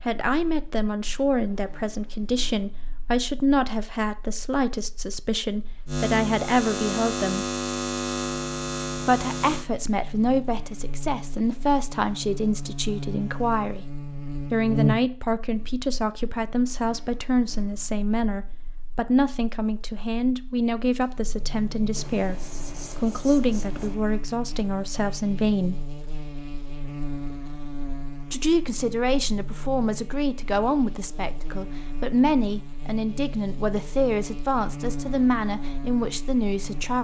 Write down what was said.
Had I met them on shore in their present condition, I should not have had the slightest suspicion that I had ever beheld them. But her efforts met with no better success than the first time she had instituted inquiry. During the night, Parker and Peters occupied themselves by turns in the same manner, but nothing coming to hand, we now gave up this attempt in despair, concluding that we were exhausting ourselves in vain. To due consideration, the performers agreed to go on with the spectacle, but many and indignant were the theories advanced as to the manner in which the news had travelled.